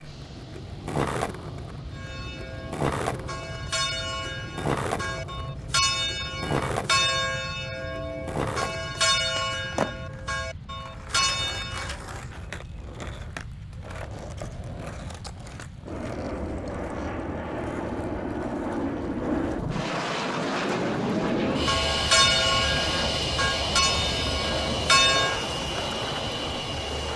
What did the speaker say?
(no speech)